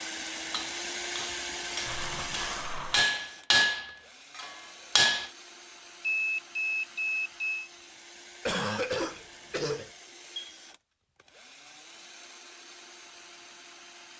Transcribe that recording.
(no speech)